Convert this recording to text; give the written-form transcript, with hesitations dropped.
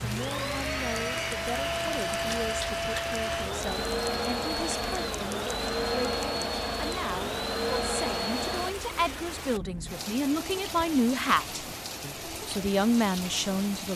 The more one knows, the better fitted he is to take care of himself and do his part in the great. And now, you're saying to go into Edgar's buildings with me and looking at my new hat. So the young man was shown into the